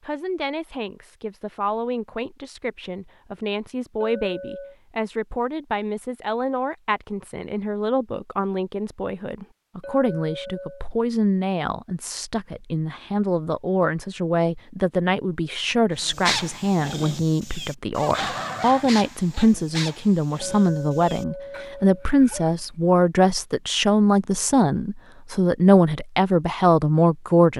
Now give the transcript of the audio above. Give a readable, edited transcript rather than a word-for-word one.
Cousin Dennis Hanks gives the following quaint description of Nancy's boy baby, as reported by Mrs. Eleanor Atkinson in her little book on Lincoln's boyhood. Accordingly, she took a poisoned nail and stuck it in the handle of the oar in such a way that the knight would be sure to scratch his hand when he picked up the oar. All the knights and princes in the kingdom were summoned to the wedding, and the princess wore a dress that shone like the sun, so that no one had ever beheld a more gorgeous